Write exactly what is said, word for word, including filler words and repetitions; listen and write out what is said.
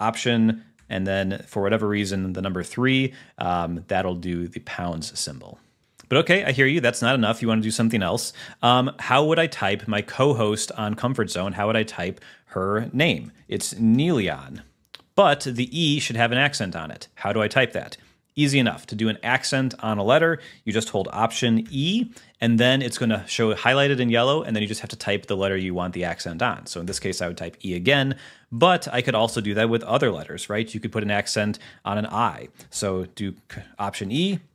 option, and then for whatever reason, the number three, um, that'll do the pounds symbol. But okay, I hear you. That's not enough. You want to do something else. Um, how would I type my co-host on Comfort Zone? How would I type her name? It's Neelion, but the E should have an accent on it. How do I type that? Easy enough. To do an accent on a letter, you just hold Option E, and then it's going to show highlighted in yellow, and then you just have to type the letter you want the accent on. So in this case, I would type E again, but I could also do that with other letters, right? You could put an accent on an I. So do Option E,